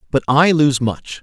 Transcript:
but I lose much.